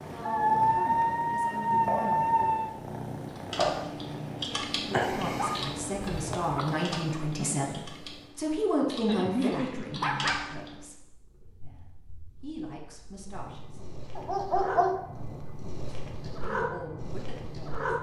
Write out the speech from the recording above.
Second star in 1927. So he won't think I'm flattering him on purpose. He likes moustaches.